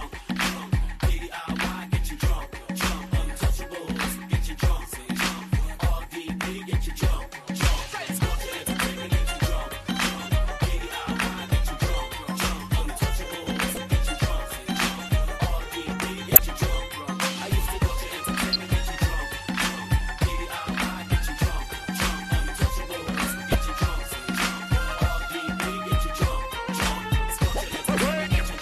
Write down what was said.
(no speech)